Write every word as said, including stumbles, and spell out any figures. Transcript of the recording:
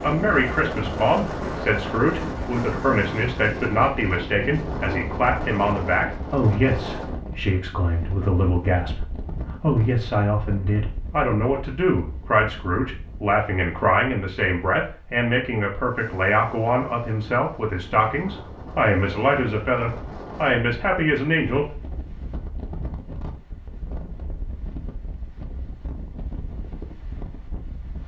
"A Merry Christmas, Bob," said Scrooge, with an earnestness that could not be mistaken, as he clapped him on the back. "Oh, yes," she exclaimed, with a little gasp. "Oh, yes, I often did." "I don't know what to do," cried Scrooge, laughing and crying in the same breath, and making a perfect Laocoon of himself with his stockings. "I am as light as a feather. I am as happy as an angel.